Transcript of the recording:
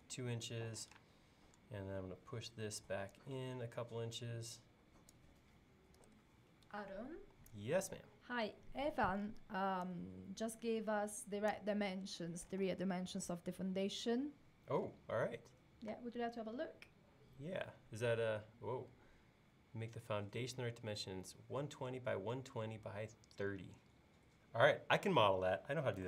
2 inches, and then I'm going to push this back in a couple inches. Aaron? Yes, ma'am. Hi, Evan just gave us the right dimensions, the real dimensions of the foundation. Oh, all right. Yeah, would you like to have a look? Yeah, is that whoa. Make the foundation the right dimensions, 120 by 120 by 30. All right, I can model that. I know how to do that.